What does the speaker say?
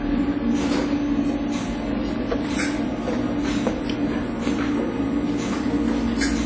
(no speech)